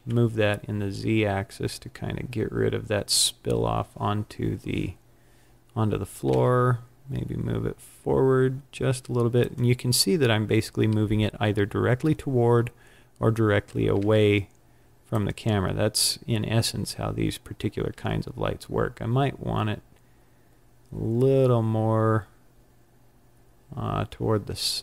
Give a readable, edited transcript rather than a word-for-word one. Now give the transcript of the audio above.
move that in the Z-axis to kind of get rid of that spill off onto the floor. Maybe move it forward just a little bit, and you can see that I'm basically moving it either directly toward or directly away from the camera. That's in essence how these particular kinds of lights work. I might want it a little more toward the